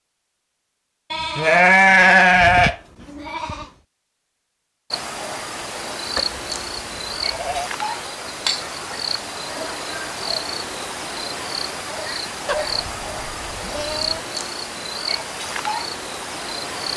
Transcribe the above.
(no speech)